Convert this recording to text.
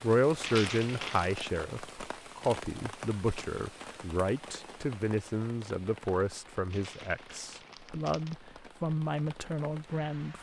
Royal Surgeon High Sheriff, Coffee the Butcher, right to venison of the forest from his ex. Blood from my maternal grandfather.